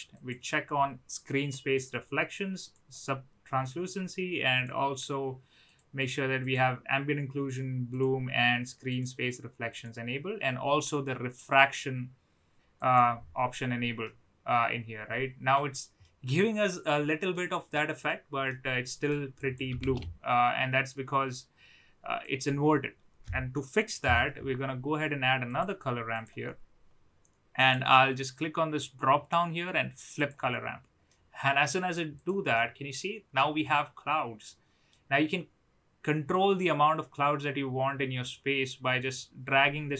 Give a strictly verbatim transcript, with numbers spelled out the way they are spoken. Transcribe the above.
We check on screen space reflections, sub-translucency, and also make sure that we have ambient inclusion, bloom, and screen space reflections enabled, and also the refraction uh, option enabled uh, in here, right? Now it's giving us a little bit of that effect, but uh, it's still pretty blue. Uh, and that's because uh, it's inverted. And to fix that, we're gonna go ahead and add another color ramp here. And I'll just click on this drop down here and flip color ramp. And as soon as I do that, can you see? Now we have clouds. Now you can control the amount of clouds that you want in your space by just dragging this